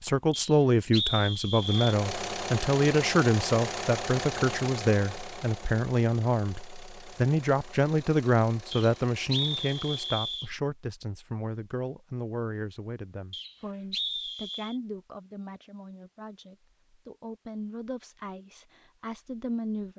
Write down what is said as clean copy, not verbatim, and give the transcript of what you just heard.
circled slowly a few times above the meadow until he had assured himself that Bertha Kircher was there and apparently unharmed. Then he dropped gently to the ground so that the machine came to a stop a short distance from where the girl and the warriors awaited them. For the Grand Duke of the Matrimonial Project to open Rudolph's eyes as to the maneuver